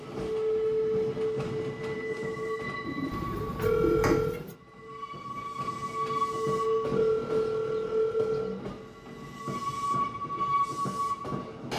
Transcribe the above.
(no speech)